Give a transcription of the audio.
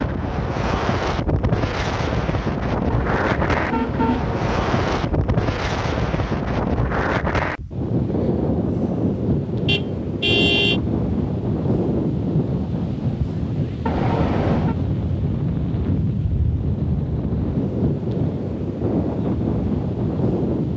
(no speech)